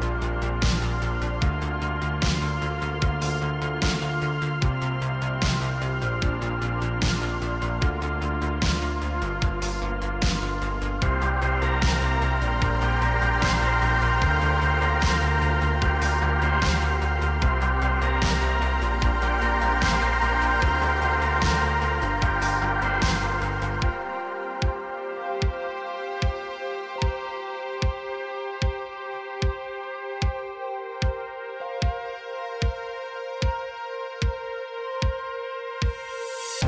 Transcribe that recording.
(no speech)